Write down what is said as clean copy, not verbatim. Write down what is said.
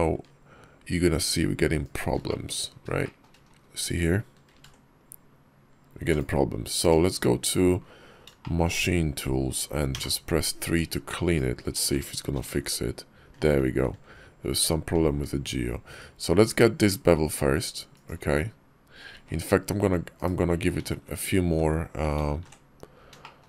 you're gonna see we're getting problems, right? See here, we're getting problems. So let's go to machine tools and just press 3 to clean it. Let's see if it's gonna fix it. There we go. There was some problem with the geo. So let's get this bevel first. Okay. In fact, I'm gonna give it a few more